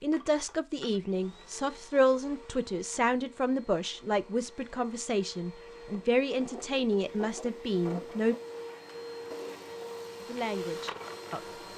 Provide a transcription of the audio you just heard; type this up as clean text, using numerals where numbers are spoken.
In the dusk of the evening, soft thrills and twitters sounded from the bush like whispered conversation, and very entertaining it must have been, no language.